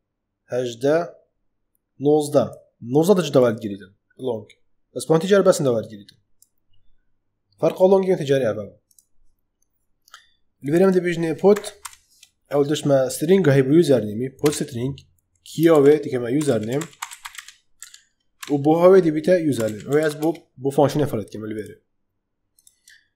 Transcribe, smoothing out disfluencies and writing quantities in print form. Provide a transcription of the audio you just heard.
18 19 جدا وارد لونج بس بون تجاري بس وارد جديد فرق لونج تجاري أبغى البرنامج بيجني بوت أول دش ما string هاي بيوزر نيمي بوت string كياوه تكما يوزر نيم وبوهاوه دي بيتا يوزر نيم هو از بو فانكشن فرد كما البرنامج